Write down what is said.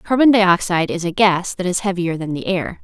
Carbon dioxide is a gas that is heavier than the air.